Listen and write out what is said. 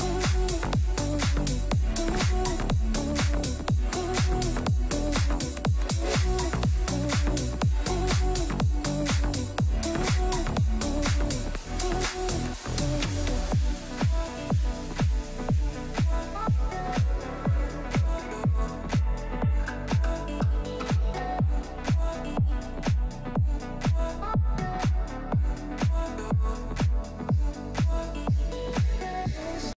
(no speech)